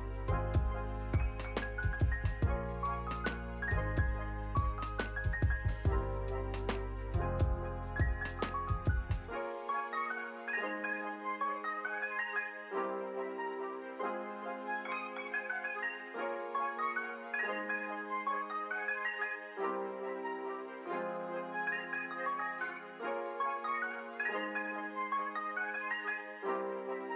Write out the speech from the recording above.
(no speech)